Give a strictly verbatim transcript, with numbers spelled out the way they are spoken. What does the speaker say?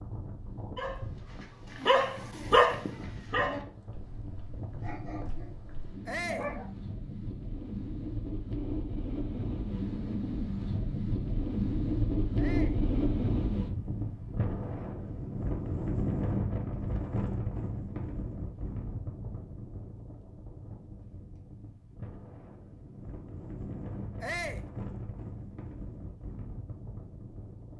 (no speech)